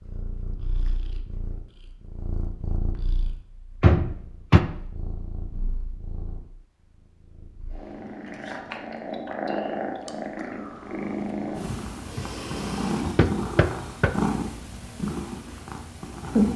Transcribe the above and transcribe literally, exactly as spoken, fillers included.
(no speech)